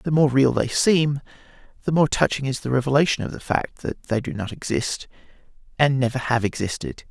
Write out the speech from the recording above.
The more real they seem, the more touching is the revelation of the fact that they do not exist, and never have existed.